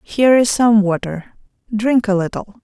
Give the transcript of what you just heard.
Here is some water. Drink a little.